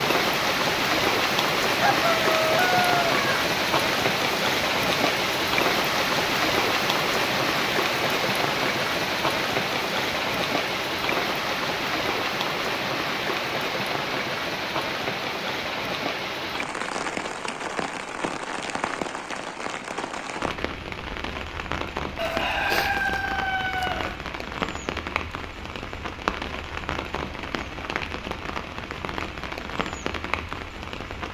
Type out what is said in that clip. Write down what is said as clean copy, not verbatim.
(no speech)